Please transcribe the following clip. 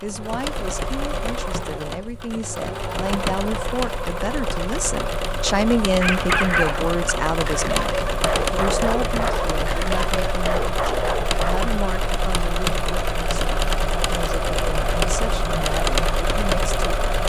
His wife was keenly interested in everything he said, laying down her fork the better to listen, chiming in, picking the words out of his mouth. Their small details did not make him rich, not a mark upon the legal concern, as it had been in such a matter with the next two.